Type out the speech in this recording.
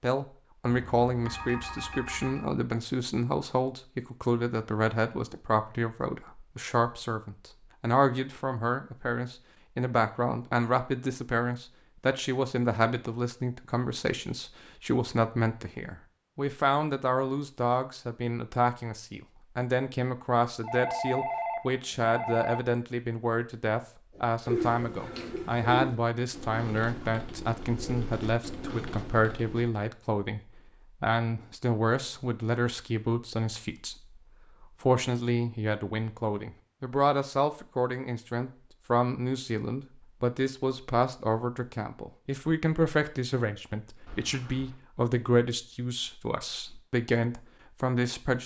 Bill, when recalling Miss Greaves' description of the Bensusan household, he concluded that the redhead was the property of Rhoda, a sharp servant, and argued from her appearance in the background and rapid disappearance that she was in the habit of listening to conversations she was not meant to hear. We found that our loose dogs had been attacking a seal, and then came across a dead seal which had evidently been worried to death some time ago. I had by this time learned that Atkinson had left with comparatively light clothing, and still worse, with leather ski boots on his feet. Fortunately, he had wind clothing. We brought a self-recording instrument from New Zealand, but this was passed over to Campbell. If we can perfect this arrangement, it should be of the greatest use to us. They gained from this